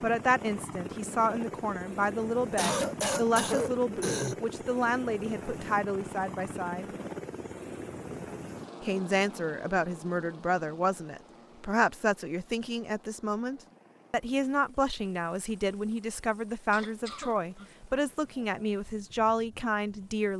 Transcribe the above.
But at that instant he saw in the corner, by the little bed, the luscious little booth, which the landlady had put tidily side by side. Cain's answer about his murdered brother, wasn't it? Perhaps that's what you're thinking at this moment? That he is not blushing now as he did when he discovered the founders of Troy, but is looking at me with his jolly, kind, dear